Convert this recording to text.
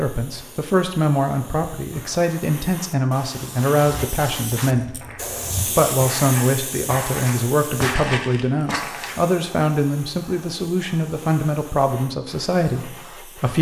Serpents, the first memoir on property, excited intense animosity and aroused the passions of many. But while some wished the author and his work to be publicly denounced, others found in them simply the solution of the fundamental problems of society.